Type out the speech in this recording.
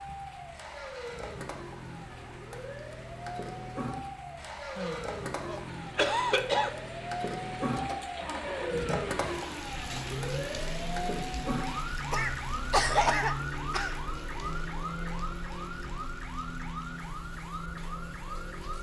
(no speech)